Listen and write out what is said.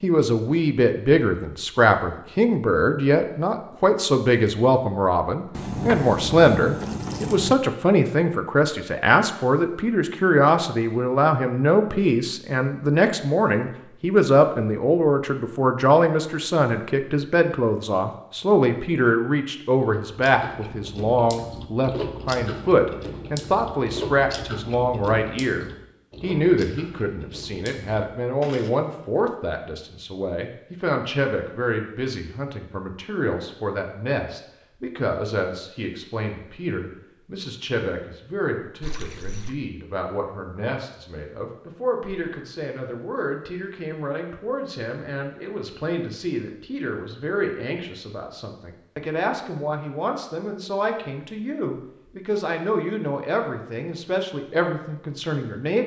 He was a wee bit bigger than Scrapper the Kingbird, yet not quite so big as Welcome Robin, and more slender. It was such a funny thing for Cresty to ask for that Peter's curiosity would allow him no peace, and the next morning he was up in the Old Orchard before jolly Mr. Sun had kicked his bedclothes off. Slowly Peter reached over his back with his long left hind foot and thoughtfully scratched his long right ear. He knew that he couldn't have seen it had it been only 1/4 that distance away. He found Chebec very busy hunting for materials for that nest because, as he explained to Peter, Mrs. Chebec is very particular indeed about what her nest is made of. Before Peter could say another word, Teeter came running towards him, and it was plain to see that Teeter was very anxious about something. "I could ask him why he wants them, and so I came to you, because I know you know everything, especially everything concerning your neighbors.